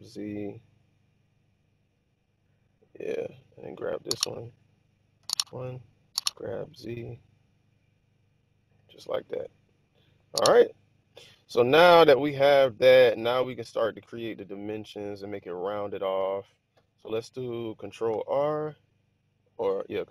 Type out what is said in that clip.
Z. Yeah, and then grab this one, grab Z, just like that. All right. So now that we have that, now we can start to create the dimensions and make it rounded off. So let's do Control R, or yeah,